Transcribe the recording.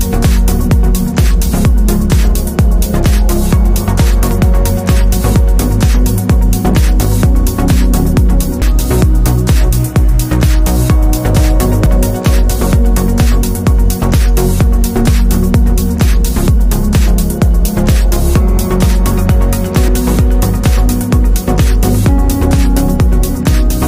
(no speech)